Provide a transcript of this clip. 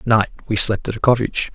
night we slept at a cottage.